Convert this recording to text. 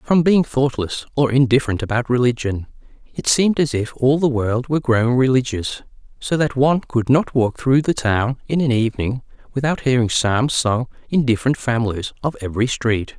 from being thoughtless or indifferent about religion. It seemed as if all the world were growing religious, so that one could not walk through the town in an evening without hearing psalms sung in different families of every street.